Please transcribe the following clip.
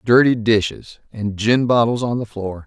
dirty dishes, and gin bottles on the floor.